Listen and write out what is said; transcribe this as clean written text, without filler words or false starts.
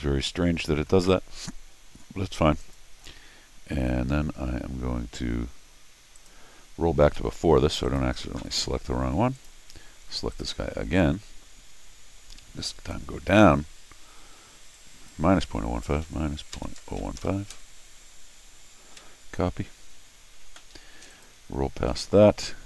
Very strange that it does that, but it's fine. And then I am going to roll back to before this so I don't accidentally select the wrong one. Select this guy again. This time go down. Minus 0.015, minus 0.015. Copy. Roll past that.